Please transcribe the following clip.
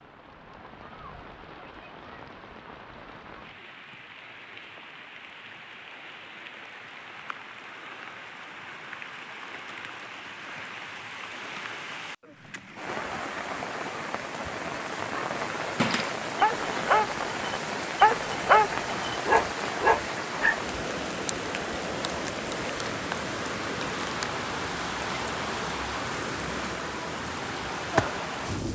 (no speech)